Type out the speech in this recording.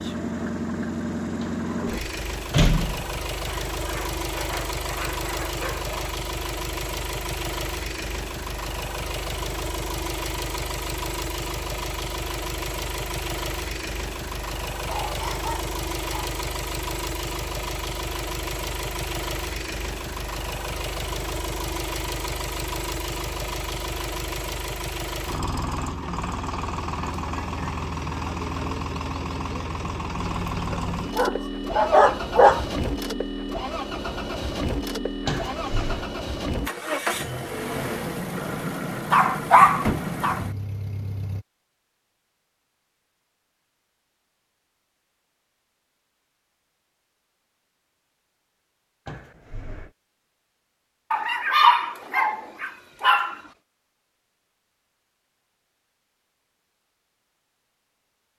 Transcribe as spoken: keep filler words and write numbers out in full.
(no speech)